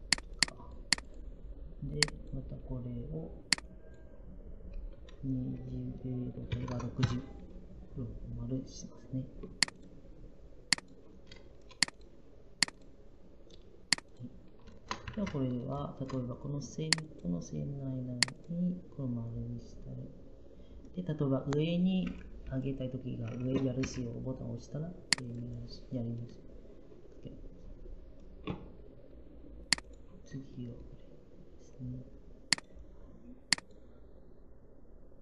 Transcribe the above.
で、またこれを20度、これが60度丸しますね。じゃあこれは、例えばこの線との線の間にこの丸にしたり、で、例えば上に上げたいときが上やるしをボタンを押したら、やります。次はこれですね。